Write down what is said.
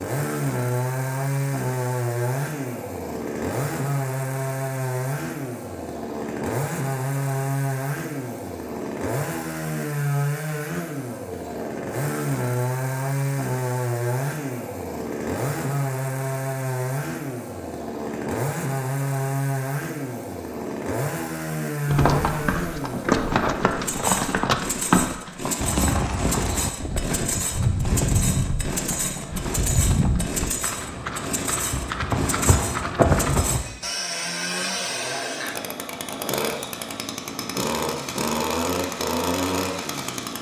(no speech)